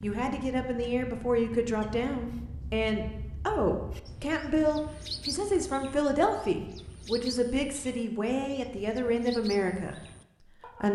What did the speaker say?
You had to get up in the air before you could drop down. And, oh, Captain Bill, he says he's from Philadelphia, which is a big city way at the other end of America.